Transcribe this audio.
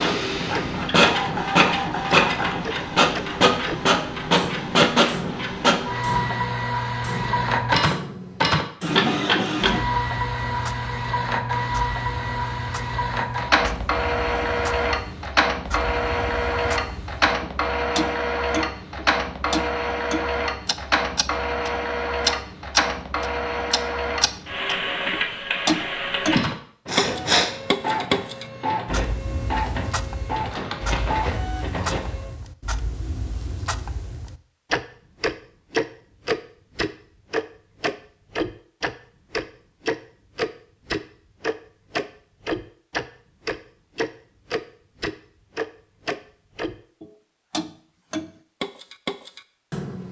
(no speech)